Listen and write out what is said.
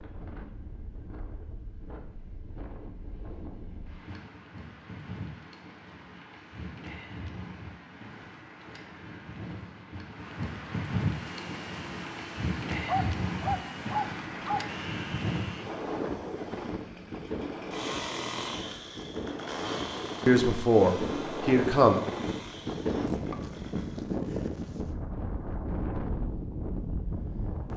Years before, he had come.